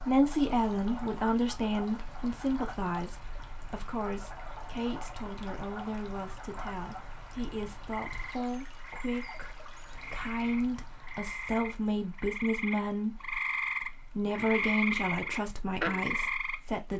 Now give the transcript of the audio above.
Nancy Ellen would understand and sympathize. Of course, Kate told her all there was to tell. He is thoughtful, quick, kind, a self-made businessman. "Never again shall I trust my eyes," said the